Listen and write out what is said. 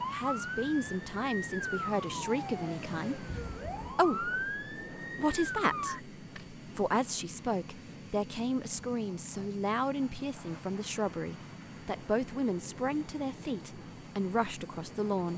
has been some time since we heard a shriek of any kind. Oh, what is that?" For as she spoke, there came a scream so loud and piercing from the shrubbery that both women sprang to their feet and rushed across the lawn.